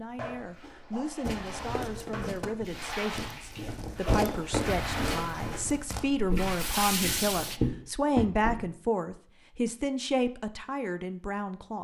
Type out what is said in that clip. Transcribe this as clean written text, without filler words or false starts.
night air, loosening the stars from their riveted stations. The piper stretched high, 6 feet or more upon his hillock, swaying back and forth, his thin shape attired in brown cloth.